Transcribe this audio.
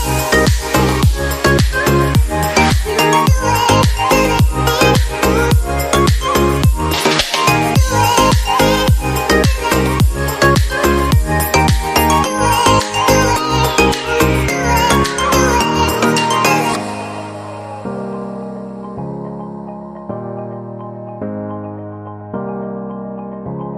(no speech)